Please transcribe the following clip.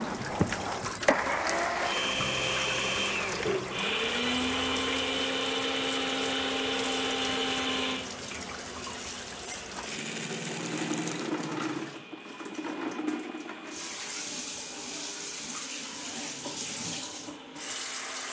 (no speech)